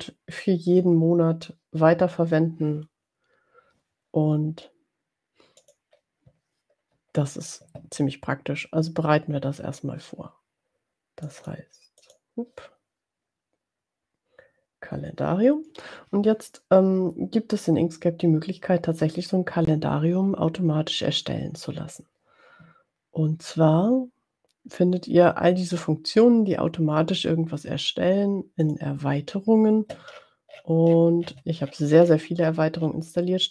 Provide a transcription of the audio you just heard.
Produkt für jeden Monat weiterverwenden und das ist ziemlich praktisch. Also bereiten wir das erstmal vor. Das heißt, Kalendarium. Und jetzt gibt es in Inkscape die Möglichkeit, tatsächlich so ein Kalendarium automatisch erstellen zu lassen. Und zwar findet ihr all diese Funktionen, die automatisch irgendwas erstellen, in Erweiterungen. Und ich habe sehr, sehr viele Erweiterungen installiert.